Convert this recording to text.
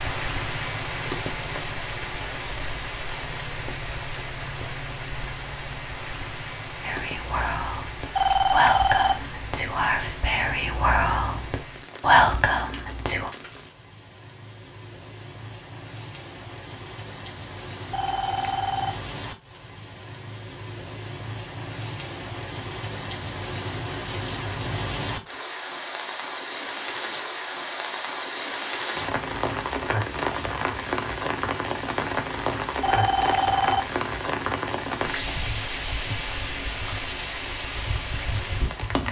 Fairy world, welcome to our fairy world. Welcome to